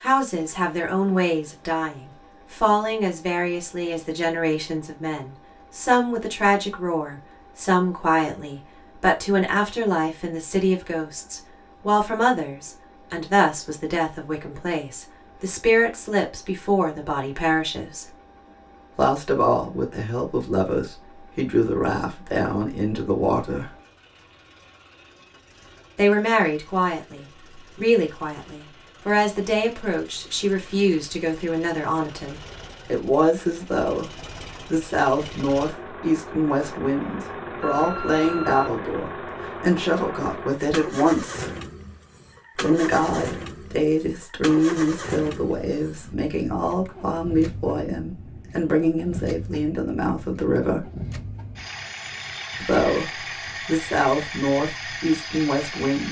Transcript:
Houses have their own ways of dying, falling as variously as the generations of men, some with a tragic roar, some quietly, but to an afterlife in the city of ghosts, while from others, and thus was the death of Wickham Place, the spirit slips before the body perishes. Last of all, with the help of levers, he drew the raft down into the water. They were married quietly, really quietly, for as the day approached, she refused to go through another Oniton. It was as though the south, north, east, and west winds were all playing battledore and shuttlecock with it at once. Then the god bade his stream and stilled the waves, making all calm before him, and bringing him safely into the mouth of the river. Though the south, north, east, and west winds